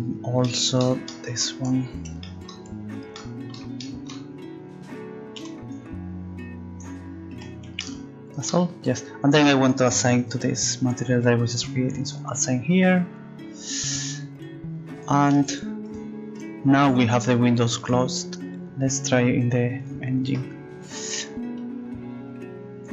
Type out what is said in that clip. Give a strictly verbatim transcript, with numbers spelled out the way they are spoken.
also this one. That's all. Yes, and then I want to assign to this material that I was just creating, so assign here. And now we have the windows closed. Let's try in the engine.